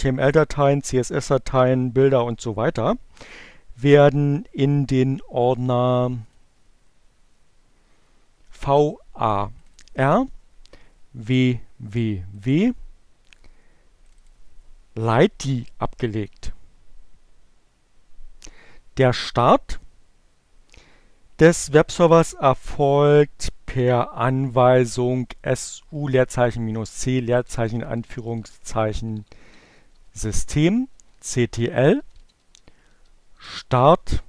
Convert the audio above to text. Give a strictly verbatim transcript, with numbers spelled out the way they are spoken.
H T M L-Dateien, C S S-Dateien, Bilder und so weiter, werden in den Ordner V A R W W W Leit-D abgelegt. Der Start des Webservers erfolgt per Anweisung S U Leerzeichen minus C Leerzeichen in Anführungszeichen System C T L Start